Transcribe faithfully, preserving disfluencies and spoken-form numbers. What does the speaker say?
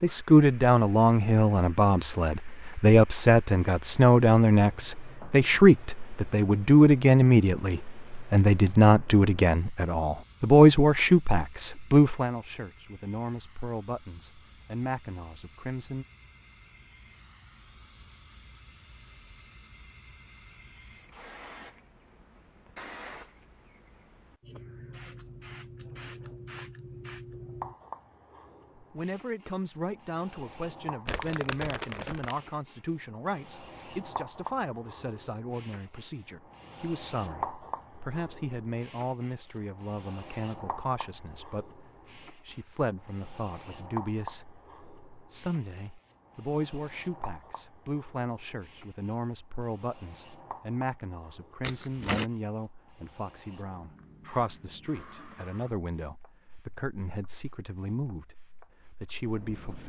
They scooted down a long hill on a bobsled. They upset and got snow down their necks. They shrieked that they would do it again immediately, and they did not do it again at all. The boys wore shoe packs, blue flannel shirts with enormous pearl buttons, and mackinaws of crimson. Whenever it comes right down to a question of defending Americanism and our constitutional rights, it's justifiable to set aside ordinary procedure. He was sorry. Perhaps he had made all the mystery of love a mechanical cautiousness, but she fled from the thought with a dubious, "Someday." The boys wore shoe packs, blue flannel shirts with enormous pearl buttons, and mackinaws of crimson, lemon yellow, and foxy brown. Across the street, at another window, the curtain had secretively moved, that she would be fulfilled.